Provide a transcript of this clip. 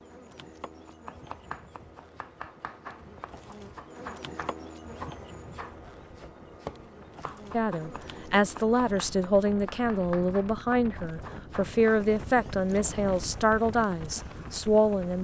shadow, as the latter stood holding the candle a little behind her, for fear of the effect on Miss Hale's startled eyes, swollen and